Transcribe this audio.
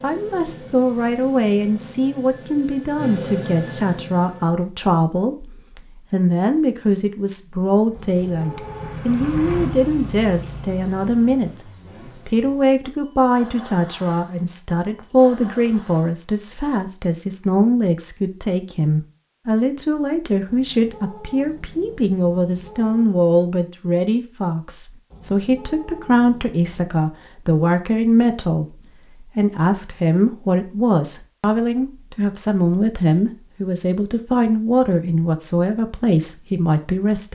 I must go right away and see what can be done to get Chatra out of trouble. And then, because it was broad daylight, and he really didn't dare stay another minute, Peter waved goodbye to Chatra and started for the green forest as fast as his long legs could take him. A little later, who should appear peeping over the stone wall but Reddy Fox. So he took the crown to Issachar, the worker in metal, and asked him what it was, traveling to have someone with him who was able to find water in whatsoever place he might be resting.